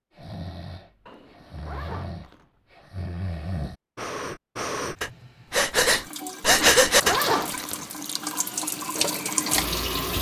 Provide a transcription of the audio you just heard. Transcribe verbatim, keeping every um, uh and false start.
(no speech)